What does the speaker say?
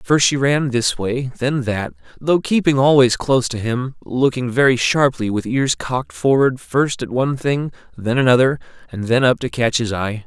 for she ran this way, then that, though keeping always close to him, looking very sharply with ears cocked forward first at one thing, then another, and then up to catch his eye.